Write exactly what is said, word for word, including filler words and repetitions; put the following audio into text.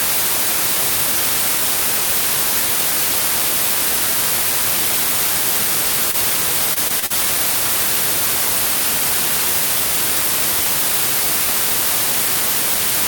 (no speech)